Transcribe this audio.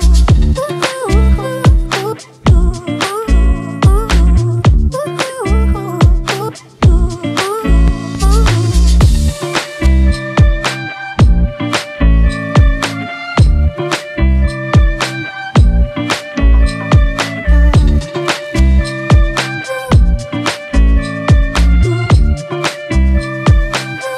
(no speech)